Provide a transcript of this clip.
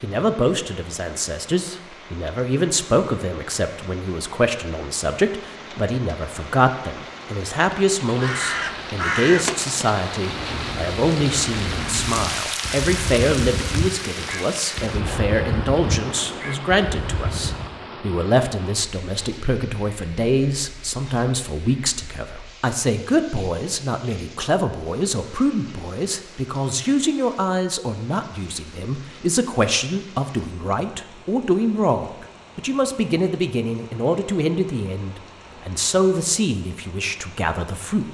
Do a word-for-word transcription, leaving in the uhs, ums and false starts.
He never boasted of his ancestors. He never even spoke of them except when he was questioned on the subject, but he never forgot them. In his happiest moments, in the gayest society, I have only seen him smile. Every fair liberty was given to us, every fair indulgence was granted to us. We were left in this domestic purgatory for days, sometimes for weeks together. I say good boys, not merely clever boys or prudent boys, because using your eyes or not using them is a question of doing right or doing wrong. But you must begin at the beginning in order to end at the end, and sow the seed if you wish to gather the fruit.